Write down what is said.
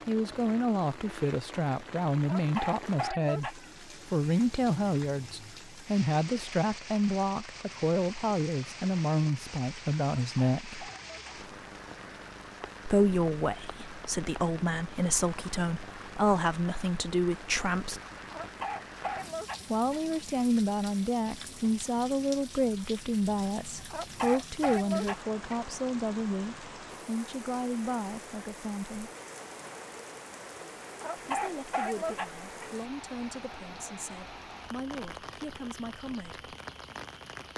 He was going aloft to fit a strap round the main topmast head for ringtail halyards, and had the strap and block, a coil of halyards, and a marling spike about his neck. "Go your way," said the old man in a sulky tone. "I'll have nothing to do with tramps." While we were standing about on deck, we saw the little brig drifting by us, hove to under her foretopsail double reef, and she glided by like a phantom. As they left the wood behind, Long turned to the prince and said, "My lord, here comes my comrade."